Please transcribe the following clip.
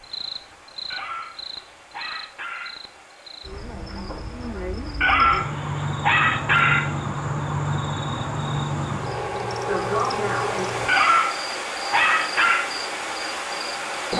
(no speech)